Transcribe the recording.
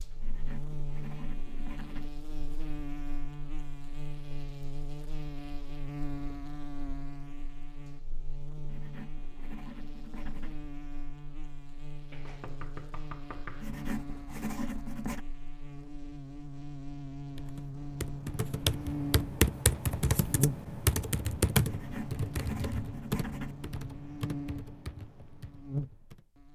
(no speech)